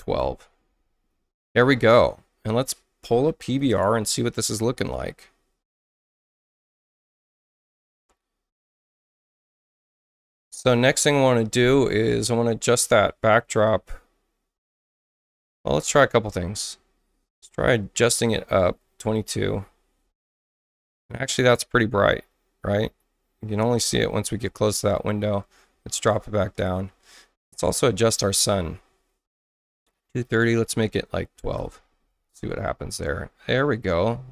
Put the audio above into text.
12. There we go. And let's pull a PBR and see what this is looking like. So next thing I want to do is I want to adjust that backdrop. Well, let's try a couple things. Let's try adjusting it up 22. Actually, that's pretty bright, right? You can only see it once we get close to that window. Let's drop it back down. Let's also adjust our sun. 230, let's make it like 12. See what happens there. There we go.